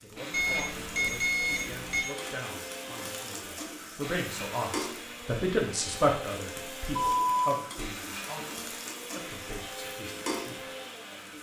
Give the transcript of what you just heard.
Look down. We're being so honest that they didn't suspect other people of the